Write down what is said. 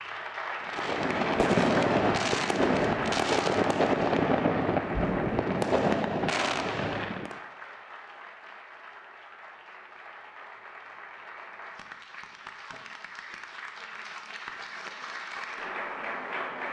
(no speech)